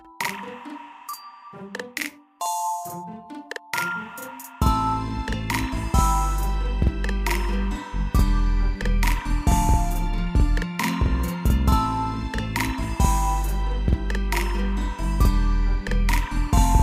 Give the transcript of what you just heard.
(no speech)